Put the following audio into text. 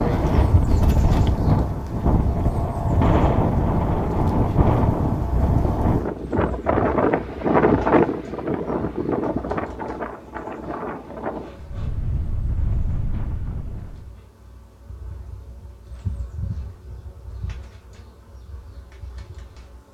(no speech)